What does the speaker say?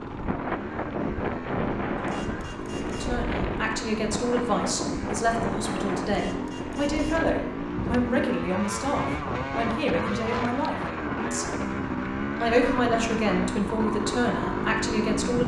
Attorney, acting against all advice, has left the hospital today. My dear fellow, I'm regularly on the staff. I'm here every day of my life. I've opened my letter again to inform you that Turner, acting against all